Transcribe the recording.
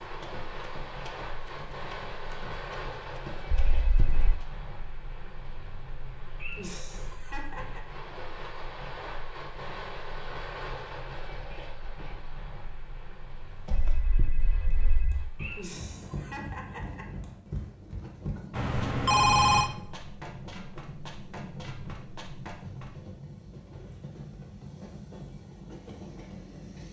(no speech)